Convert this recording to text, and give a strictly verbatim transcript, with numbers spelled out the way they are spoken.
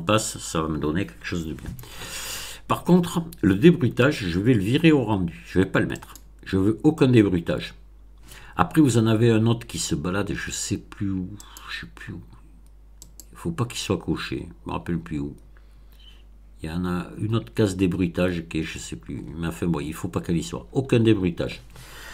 passe, ça va me donner quelque chose de bien. Par contre, le débruitage, je vais le virer au rendu. Je ne vais pas le mettre. Je veux aucun débruitage. Après, vous en avez un autre qui se balade, je ne sais plus où. Je sais plus où. Il ne faut pas qu'il soit coché. Je ne me rappelle plus où. Il y en a une autre case débruitage qui est, je ne sais plus. Mais enfin, bon, il ne faut pas qu'elle y soit. Aucun débruitage.